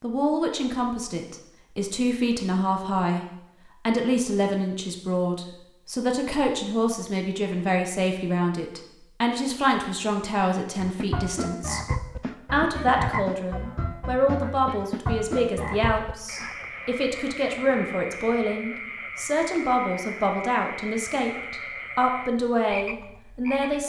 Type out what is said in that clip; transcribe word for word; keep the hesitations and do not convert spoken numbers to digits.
The wall which encompassed it is two feet and a half high, and at least eleven inches broad, so that a coach and horses may be driven very safely round it, and it is flanked with strong towers at ten feet distance. Out of that cauldron, where all the bubbles would be as big as the Alps, if it could get room for its boiling, certain bubbles have bubbled out and escaped, up and away, and there they